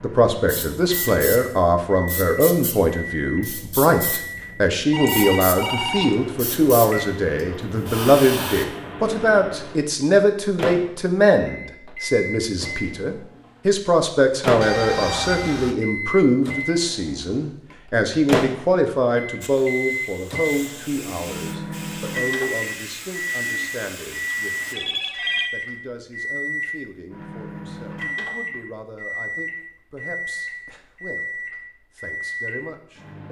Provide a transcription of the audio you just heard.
The prospects of this player are, from her own point of view, bright, as she will be allowed to field for 2 hours a day to the beloved Dick. "What about it's never too late to mend?" said Mrs. Peter. His prospects, however, are certainly improved this season, as he will be qualified to bowl for the whole 2 hours, but only on the distinct understanding with Dick that he does his own fielding for himself. It would be rather, I think, perhaps, well, thanks very much.